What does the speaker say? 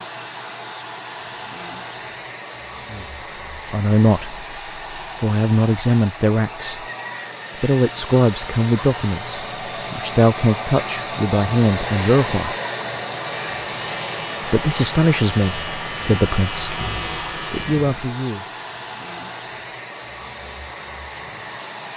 I know not, for I have not examined their acts. Better let scribes come with documents, which thou canst touch with thy hand and verify. But this astonishes me, said the prince, that year after year